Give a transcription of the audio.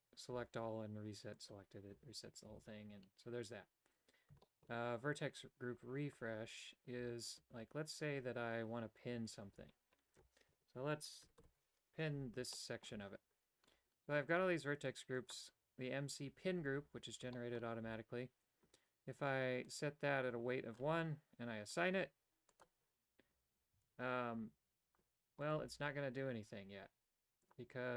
select all and reset selected, it resets the whole thing, and so there's that. Vertex group refresh is like, let's say that I want to pin something. So let's pin this section of it. So I've got all these vertex groups. The MC pin group, which is generated automatically. If I set that at a weight of 1 and I assign it, well, it's not going to do anything yet because